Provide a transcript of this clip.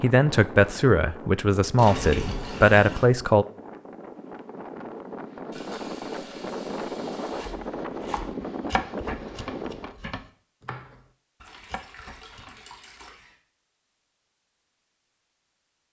He then took Bethsura, which was a small city, but at a place called